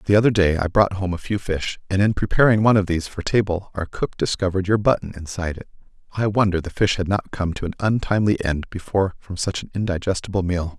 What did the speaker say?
The other day I brought home a few fish, and in preparing one of these for table, our cook discovered your button inside it. I wonder the fish had not come to an untimely end before from such an indigestible meal.